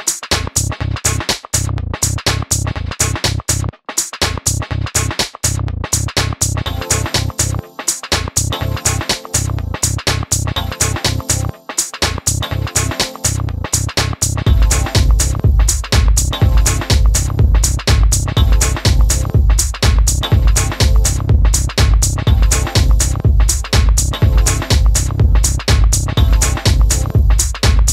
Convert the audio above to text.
(no speech)